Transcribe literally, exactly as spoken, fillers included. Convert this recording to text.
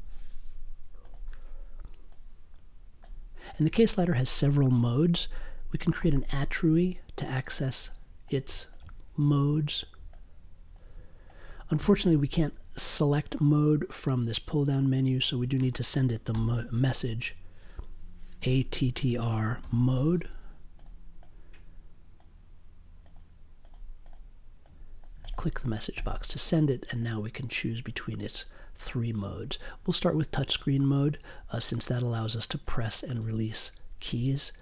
And the K-slider has several modes. We can create an attrui to access its modes. Unfortunately, we can't select mode from this pull-down menu, so we do need to send it the mo message attr mode. Click the message box to send it, and now we can choose between its three modes. We'll start with touchscreen mode, uh, since that allows us to press and release keys.